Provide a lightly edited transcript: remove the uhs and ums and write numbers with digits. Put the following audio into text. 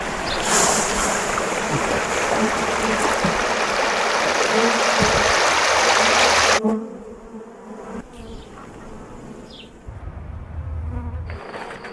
(no speech)